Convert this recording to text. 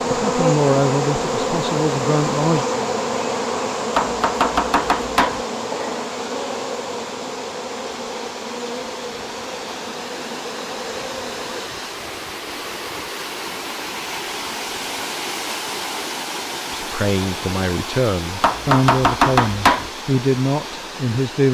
Nothing more over if it's possible to grant by. Praying for my return. Found where the colony. He did not, in his